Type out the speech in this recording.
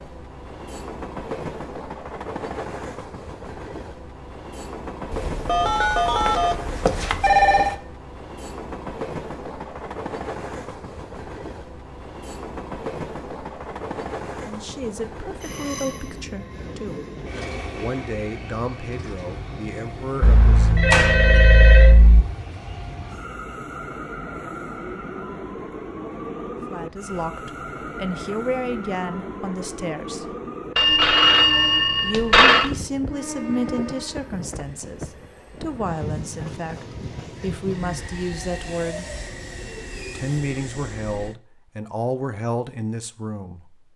She is a perfect little picture, too. One day, Dom Pedro, the emperor of the flat is locked, and here we are again on the stairs. You would be simply submitting to circumstances, to violence in fact, if we must use that word. 10 meetings were held, and all were held in this room.